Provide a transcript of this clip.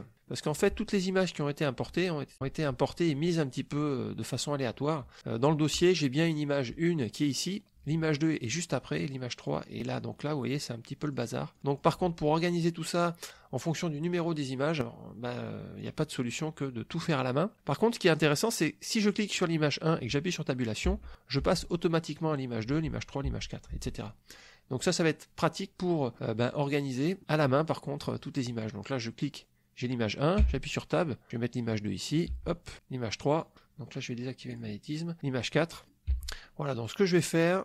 Parce qu'en fait, toutes les images qui ont été importées et mises un petit peu de façon aléatoire. Dans le dossier, j'ai bien une image 1 qui est ici, l'image 2 est juste après, l'image 3 est là. Donc là, vous voyez, c'est un petit peu le bazar. Donc par contre, pour organiser tout ça en fonction du numéro des images, il n'y a pas de solution que de tout faire à la main. Par contre, ce qui est intéressant, c'est si je clique sur l'image 1 et que j'appuie sur tabulation, je passe automatiquement à l'image 2, l'image 3, l'image 4, etc. Donc ça va être pratique pour organiser à la main, par contre, toutes les images. Donc là, je clique. J'ai l'image 1, j'appuie sur Tab, je vais mettre l'image 2 ici, hop, l'image 3, donc là je vais désactiver le magnétisme, l'image 4. Voilà, donc ce que je vais faire,